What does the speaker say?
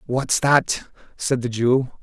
"What's that?" said the Jew.